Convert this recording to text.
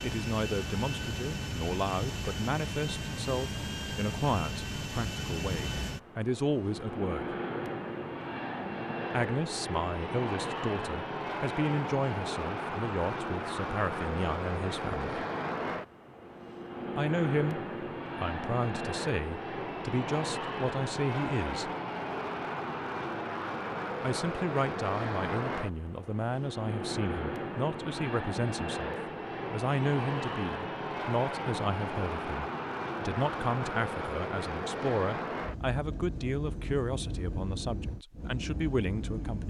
It is neither demonstrative nor loud, but manifests itself in a quiet, practical way, and is always at work. Agnes, my eldest daughter, has been enjoying herself on the yacht with Sir Paraffin Young and his family. I know him, I'm proud to say, to be just what I say he is. I simply write down my own opinion of the man as I have seen him, not as he represents himself, as I know him to be, not as I have heard of him. I did not come to Africa as an explorer. I have a good deal of curiosity upon the subject, and should be willing to accompany.